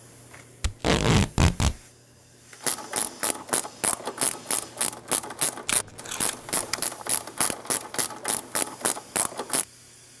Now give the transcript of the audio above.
(no speech)